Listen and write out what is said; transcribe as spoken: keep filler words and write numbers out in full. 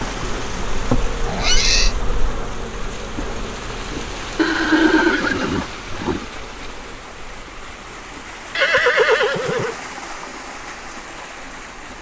(no speech)